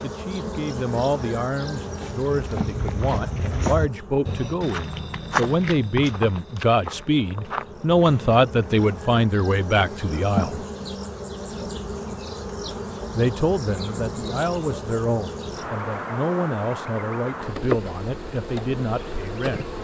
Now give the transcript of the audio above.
The chief gave them all the arms and stores that they could want, and a large boat to go in. But when they bade them Godspeed, no one thought that they would find their way back to the isle. They told them that the isle was their own, and that no one else had a right to build on it if they did not pay rent.